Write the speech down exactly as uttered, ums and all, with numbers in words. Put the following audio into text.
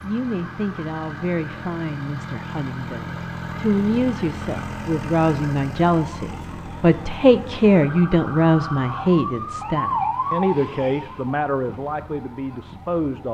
You may think it all very fine, Mister Hummingbird, to amuse yourself with rousing my jealousy, but take care you don't rouse my hate instead. In either case, the matter is likely to be disposed of